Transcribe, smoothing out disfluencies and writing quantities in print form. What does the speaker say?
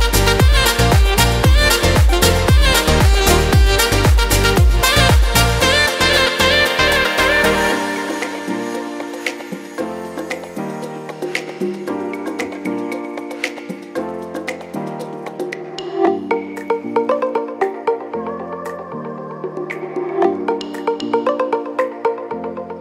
(no speech)